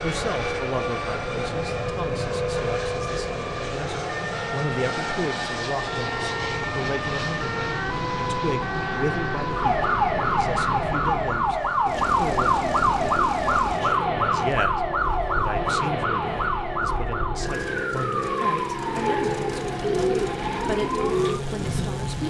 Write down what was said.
Herself a lover of high places, Thomasis selects as the site of the desert one of the upper twigs of the rock beds, the regular hunting, a twig withered by the heat, possessing a few dead leaves, which curl as yet, what I have seen for it is but an unsightly wonder. Right, I know. But at dawn, when the stars begin